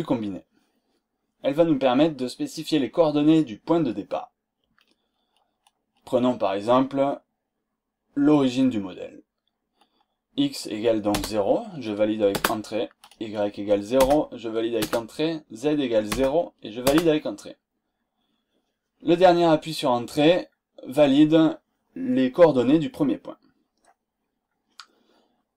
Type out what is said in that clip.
combiner. Elle va nous permettre de spécifier les coordonnées du point de départ. Prenons par exemple l'origine du modèle. X égale donc 0, je valide avec entrée. Y égale 0, je valide avec entrée. Z égale 0 et je valide avec entrée. Le dernier appui sur entrée valide les coordonnées du premier point.